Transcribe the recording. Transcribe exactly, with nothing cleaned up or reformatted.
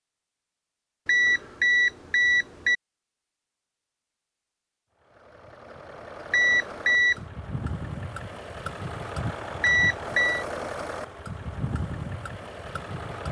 (no speech)